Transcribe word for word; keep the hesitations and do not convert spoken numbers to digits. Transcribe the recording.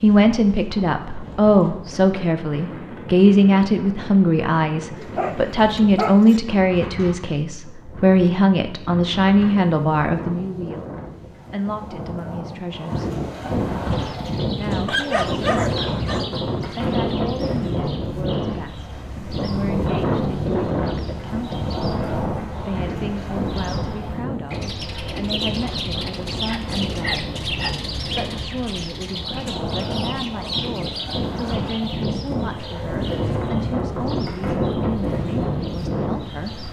He went and picked it up, oh, so carefully, gazing at it with hungry eyes, but touching it only to carry it to his case, where he hung it on the shining handlebar of the new wheel, and locked it among his treasures. Now here was Jessica, and that all they needed the world's best, and were engaged in doing work that counted. They had things worthwhile to be proud of, and they had met him as a son and daughter. But surely it was incredible that a man like George, who had been through so much for her, and whose only reason for being with her was to help her,